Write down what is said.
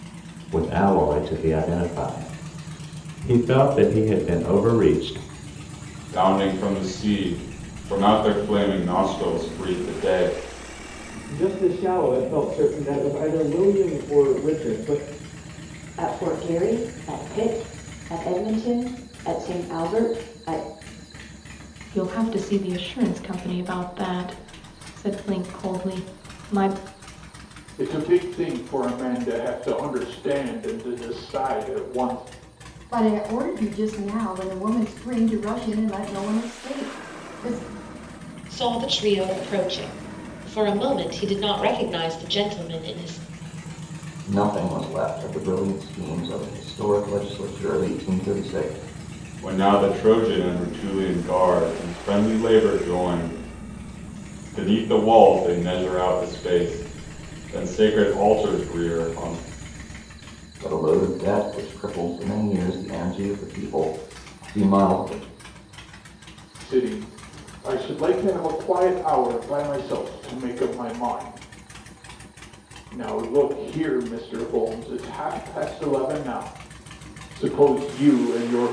with alloy to be identified. He felt that he had been overreached. Bounding from the sea, from out their flaming nostrils breathed the dead. Just as shallow, it felt certain that it was either William or Richard, but... At Fort Garry, at Pitt, at Edmonton, at St. Albert, at... You'll have to see the assurance company about that, said Flink coldly. It's a big thing for a man to have to understand and to decide at once. But I ordered you just now when the woman screamed to rush in and let no one escape. Saw the trio approaching. For a moment he did not recognize the gentleman in his... Nothing was left of the brilliant schemes of the historic legislature of 1836. When now the Trojan and Rutulian guard in friendly labor joined, beneath the walls they measure out the space, then sacred altars rear on. But a load of debt which crippled for many years the energy of the people demiled it. City, I should like to have a quiet hour by myself to make up my mind. Now look here, Mr. Holmes, it's 11:30 now. Suppose you and your